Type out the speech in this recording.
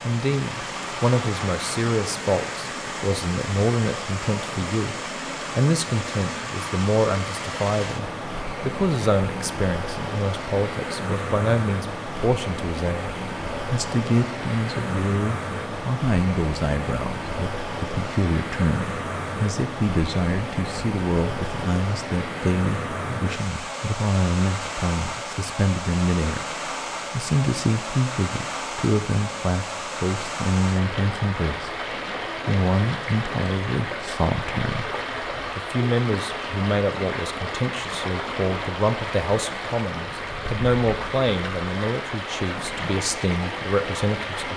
Indeed, one of his most serious faults was an inordinate contempt for youth, and this contempt was the more unjustifiable because his own experience in English politics was by no means proportioned to his age. Mr. Gibb hands of blue behind those eyebrows with a peculiar turn, as if he desired to see the world with eyes that daily vision upon an immense power suspended in midair. I seemed to see 2 figures, 2 of them clasped close in an intense embrace, and one intolerably solitary. The few members who made up what was contemptuously called the rump of the House of Commons had no more claim than the military chiefs to be esteemed the representatives of